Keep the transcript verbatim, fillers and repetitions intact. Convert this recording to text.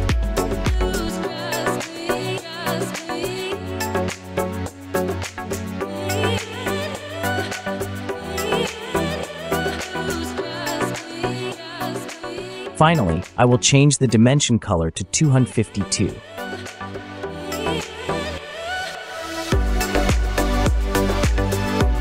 Finally, I will change the dimension color to two hundred fifty-two.